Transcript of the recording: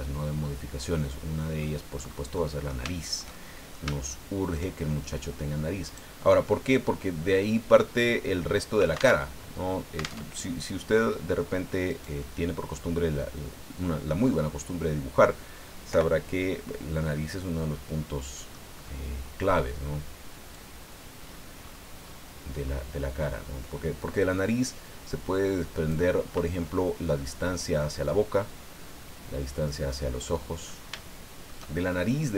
nuevas modificaciones. Una de ellas, por supuesto, va a ser la nariz. Nos urge que el muchacho tenga nariz. Ahora, ¿por qué? Porque de ahí parte el resto de la cara, ¿no? Si usted de repente tiene por costumbre la muy buena costumbre de dibujar, sabrá que la nariz es uno de los puntos claves, ¿no? de la cara, ¿no? Porque de la nariz se puede desprender, por ejemplo, la distancia hacia la boca, la distancia hacia los ojos. De la nariz,